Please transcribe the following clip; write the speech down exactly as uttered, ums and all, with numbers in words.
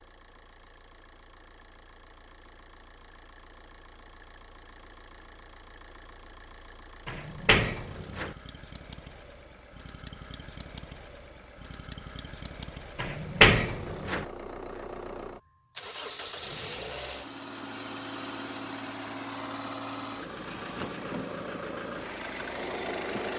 (no speech)